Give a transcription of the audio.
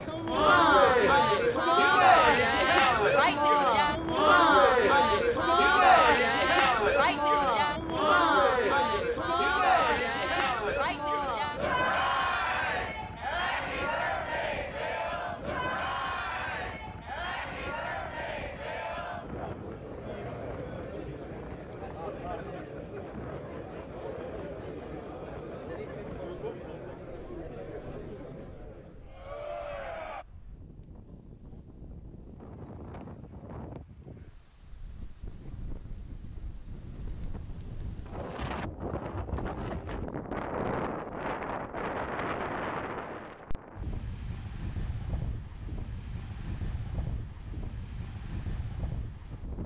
Come on! Do it! Write it down. Come on! Do it! Write it down. Come on! Do it! Write it down. Happy birthday, Bill! Surprise! Happy birthday,